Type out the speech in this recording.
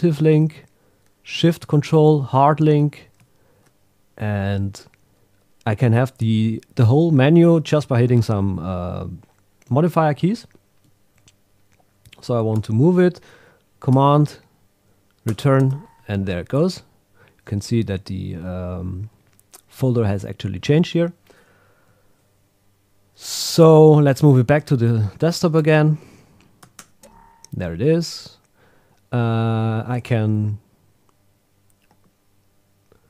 active link, shift control, hard link, and I can have the whole menu just by hitting some modifier keys. So I want to move it, command, return, and there it goes. You can see that the folder has actually changed here. So let's move it back to the desktop again. There it is. I can